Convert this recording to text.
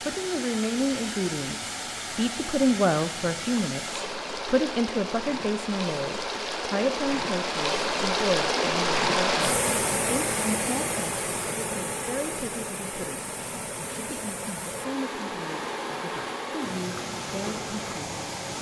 Put in the remaining ingredients. Beat the pudding well for a few minutes. Put it into a buttered basin mold. Tie it down closely and boil it for a minute. Bake in small quantities. This is very tasty pudding. It should be eaten with the same accompaniment as the